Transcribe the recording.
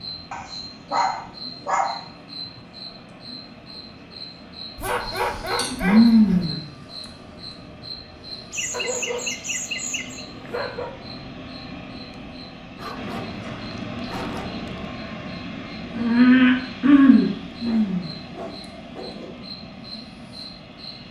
(no speech)